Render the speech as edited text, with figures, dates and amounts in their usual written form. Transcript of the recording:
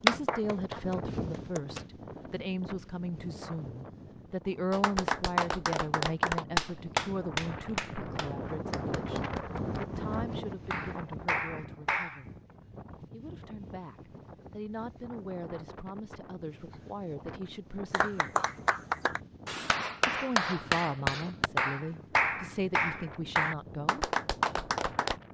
Mrs. Dale had felt from the first that Ames was coming too soon, that the Earl and the Squire together were making an effort to cure the wound too quickly after its infliction, that time should have been given to her girl to recover. He would have turned back, had he not been aware that his promise to others required that he should persevere. "It's going too far, Mamma," said Lily, "to say that you think we shall not go."